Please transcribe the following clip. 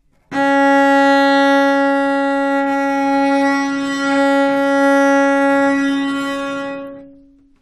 (no speech)